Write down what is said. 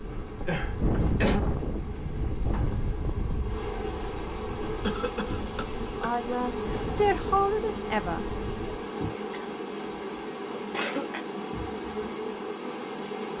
I stared harder than ever.